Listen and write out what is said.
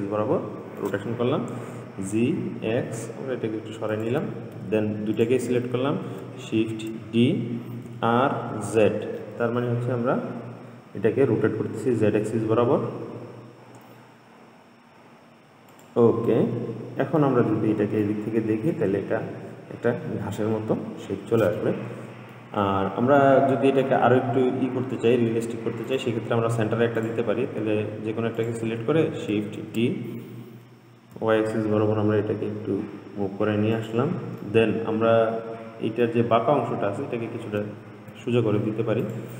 বরাবর রোটেশন করলাম জি এক্স, আমরা এটাকে একটু সরাই নিলাম, দেন দুইটাকে সিলেক্ট করলাম শিফট ডি আর জেড, তার মানে হচ্ছে আমরা এটাকে রোটেট করতেছি জেড অ্যাক্সিস বরাবর। ওকে, এখন আমরা যদি এটাকে এদিক থেকে দেখি তাহলে এটা একটা ঘাসের মতো শেপ চলে আসবে। আর আমরা যদি এটাকে আরও একটু করতে চাই, রিয়েলিস্টিক করতে চাই, সেক্ষেত্রে আমরা সেন্টারে একটা দিতে পারি। তাহলে যে কোনো একটাকে সিলেক্ট করে শিফট ডি ওয়াই অ্যাক্সিস বরাবর আমরা এটাকে একটু মুভ করে নিয়ে আসলাম। দেন আমরা এইটার যে বাঁকা অংশটা আছে এটাকে কিছুটা সোজা করে দিতে পারি।